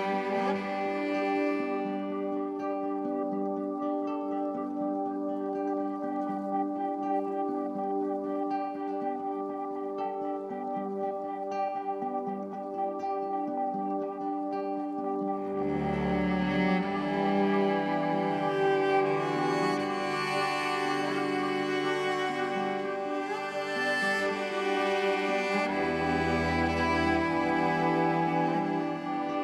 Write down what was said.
(no speech)